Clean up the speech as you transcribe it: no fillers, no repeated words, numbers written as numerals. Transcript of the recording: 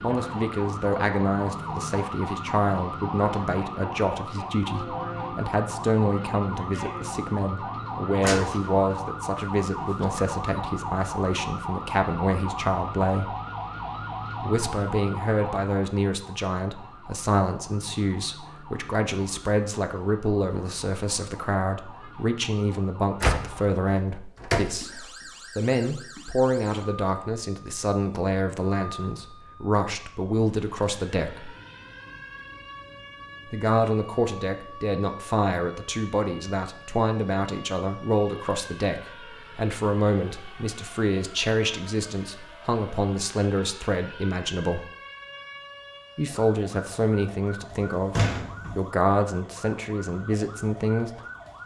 Honest Vickers, though agonised for the safety of his child, would not abate a jot of his duty, and had sternly come to visit the sick men, aware as he was that such a visit would necessitate his isolation from the cabin where his child lay. A whisper being heard by those nearest the giant, a silence ensues, which gradually spreads like a ripple over the surface of the crowd, reaching even the bunks at the further end. This. The men, pouring out of the darkness into the sudden glare of the lanterns, rushed, bewildered, across the deck. The guard on the quarterdeck dared not fire at the two bodies that, twined about each other, rolled across the deck, and for a moment Mr. Frere's cherished existence hung upon the slenderest thread imaginable. You soldiers have so many things to think of, your guards and sentries and visits and things.